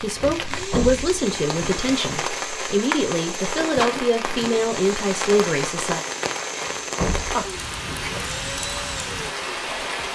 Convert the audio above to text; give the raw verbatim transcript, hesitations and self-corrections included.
He spoke and was listened to with attention. Immediately, the Philadelphia Female Anti-Slavery Society... Oh.